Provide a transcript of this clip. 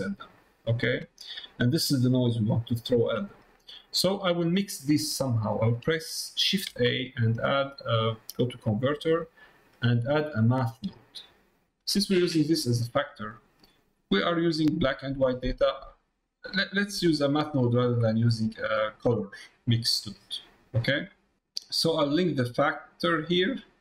at them. Okay, and this is the noise we want to throw at them. So I will mix this somehow. I'll press Shift A and add, go to Converter and add a math node. Since we're using this as a factor, we are using black and white data. Let's use a math node rather than using a color mix node. Okay, so I'll link the factor here